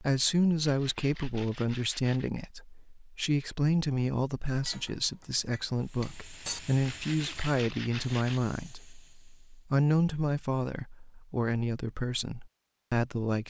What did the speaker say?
As soon as I was capable of understanding it, she explained to me all the passages of this excellent book, and infused piety into my mind. Unknown to my father, or any other person, had the like